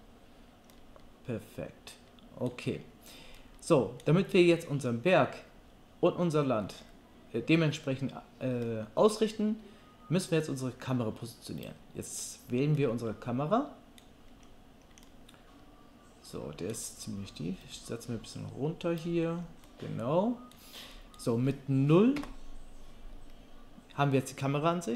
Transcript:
Perfekt. Okay. So, damit wir jetzt unseren Berg und unser Land dementsprechend ausrichten, müssen wir jetzt unsere Kamera positionieren. Jetzt wählen wir unsere Kamera. So, der ist ziemlich tief. Ich setze mir ein bisschen runter hier. Genau. So, mit 0 haben wir jetzt die Kameraansicht.